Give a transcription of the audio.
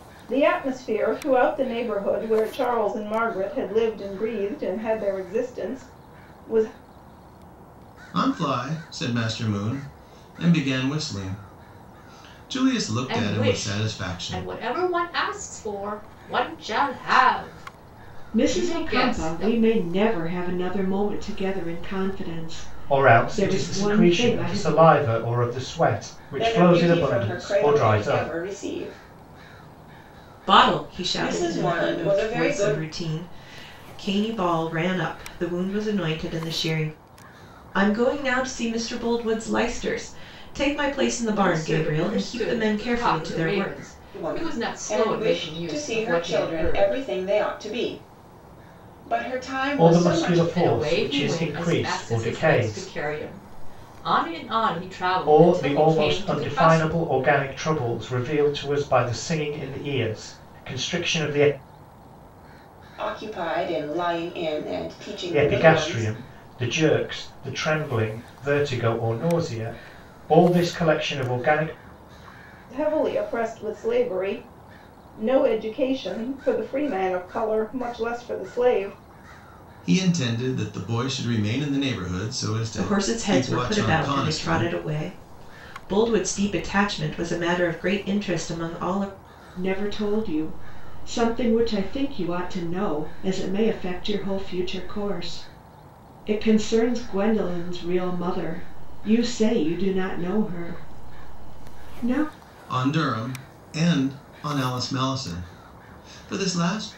The atmosphere throughout the neighborhood where Charles and Margaret had lived and breathed and had their existence was... "On fly," said Master Moon, and began whistling. Julius looked at him with satisfaction. And whatever one asks for, one shall have. Mrs. Okampa, we may never have another moment together in confidence. Or else it is the secretion of the saliva or of the sweat, which flows in abundance or dries up. "Bottle!" he shouted in a voice of routine. Caney Ball ran up. The wound was anointed and the shearing. "I'm going now to see Mr. Boldwood's Leicesters. Take my place in the barn, Gabriel, and keep the men carefully to their work." He was not slow in making use to see her children everything they ought to be. But her time was so much muscular force which is increased or decayed. On and on he traveled. Or the almost undefinable organic troubles revealed to us by the singing in the ears, constriction of the occupied in lying in and teaching the epigastrium, the jerks, the trembling, vertigo or nausea, all this collection of organic... Heavily oppressed with slavery, no education for the free man of color, much less for the slave. He intended that the boy should remain in the neighborhood so as to... The horses' heads were put about and they trotted away. Boldwood's deep attachment was a matter of great interest among all of... Never told you. Something which I think you ought to know, as it may affect your whole future course. It concerns Gwendolyn's real mother. You say you do not know her. No. On Durham, and on Alice Mallison. For this last